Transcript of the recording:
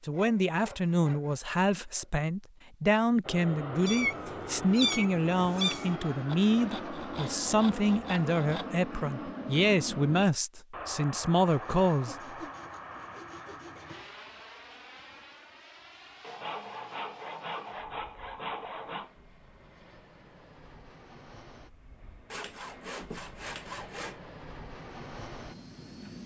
When the afternoon was half spent, down came the goody, sneaking along into the mead, with something under her apron. "Yes, we must, since mother calls."